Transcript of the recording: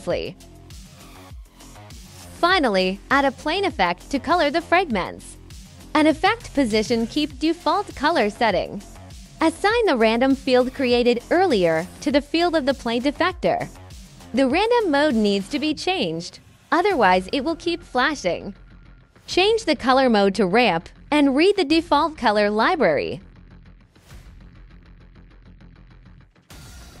Finally, add a plane effect to color the fragments. An effect position keep default color setting. Assign the random field created earlier to the field of the plane effector. The random mode needs to be changed, otherwise it will keep flashing. Change the color mode to ramp and read the default color library.